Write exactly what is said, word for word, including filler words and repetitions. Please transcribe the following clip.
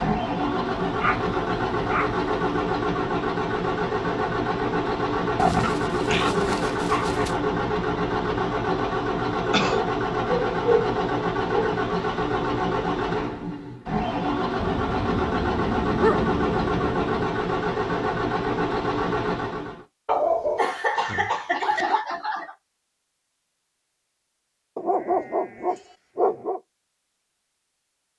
(no speech)